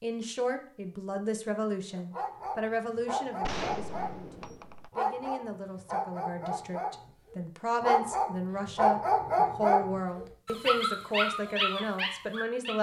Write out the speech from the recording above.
In short, a bloodless revolution, but a revolution of the greatest magnitude, beginning in the little circle of our district, then province, then Russia, the whole world. He thinks, of course, like everyone else, but when he's the